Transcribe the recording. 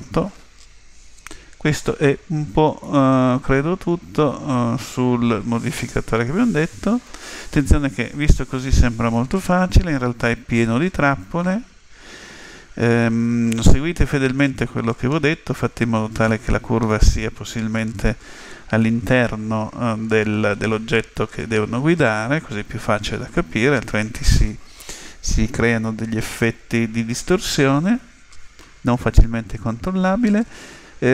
Questo è un po' credo tutto sul modificatore che abbiamo detto. Attenzione che visto così sembra molto facile, in realtà è pieno di trappole. Seguite fedelmente quello che vi ho detto, fate in modo tale che la curva sia possibilmente all'interno dell'oggetto che devono guidare, così è più facile da capire, altrimenti si creano degli effetti di distorsione non facilmente controllabile.